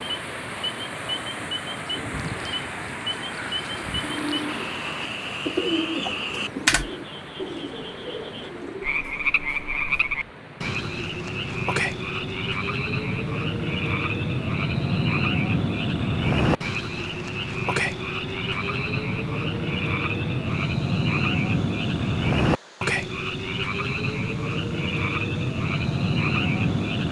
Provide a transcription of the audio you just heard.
(no speech)